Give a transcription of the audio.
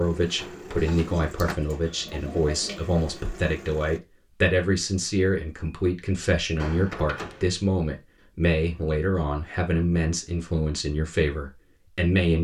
putting Nikolai Parfenovich in a voice of almost pathetic delight, that every sincere and complete confession on your part at this moment may, later on, have an immense influence in your favor, and may